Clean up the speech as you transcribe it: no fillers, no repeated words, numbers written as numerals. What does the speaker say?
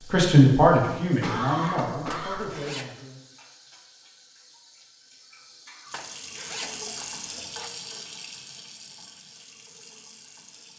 Christian departed fuming, and on the morrow the soldiers laid anchor in.